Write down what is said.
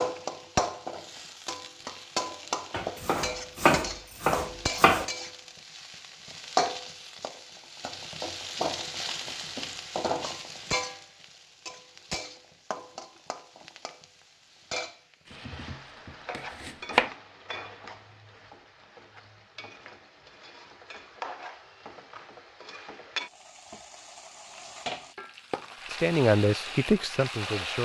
Standing on this, he fixed something to the short.